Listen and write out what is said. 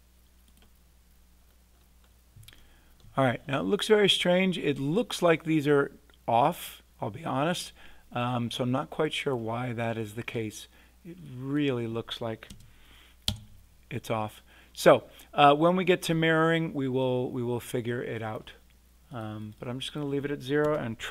All right, now it looks very strange. It looks like these are off, I'll be honest. So I'm not quite sure why that is the case. It really looks like it's off. So when we get to mirroring, we will figure it out. But I'm just going to leave it at 0 and